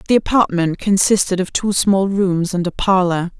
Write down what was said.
The apartment consisted of 2 small rooms and a parlor.